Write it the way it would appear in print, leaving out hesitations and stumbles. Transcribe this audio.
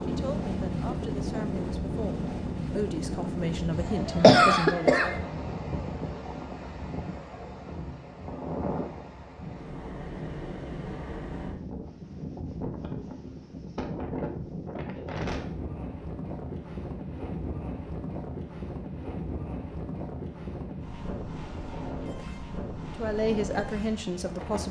He told me that after the ceremony was performed, odious confirmation of a hint in $1,000. To allay his apprehensions of the possibility